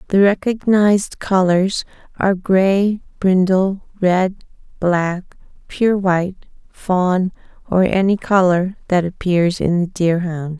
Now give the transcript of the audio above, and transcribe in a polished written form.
The recognized colors are gray, brindle, red, black, pure white, fawn, or any color that appears in the Deerhound.